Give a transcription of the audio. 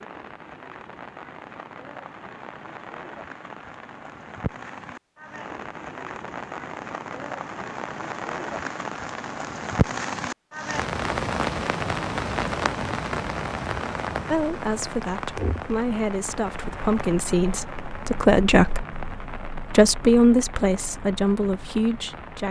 Well, as for that, my head is stuffed with pumpkin seeds, declared Jack. Just beyond this place, a jumble of huge,